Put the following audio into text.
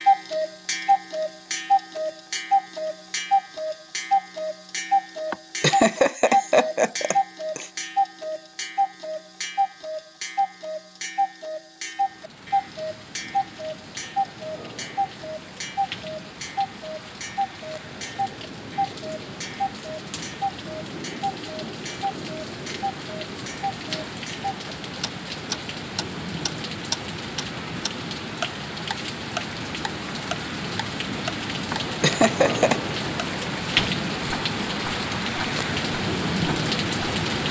(no speech)